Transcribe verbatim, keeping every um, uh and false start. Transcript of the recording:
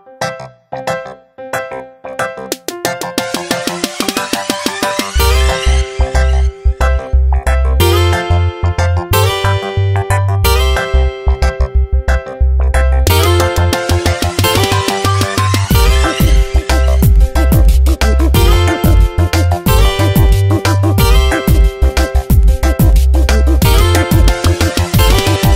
(no speech)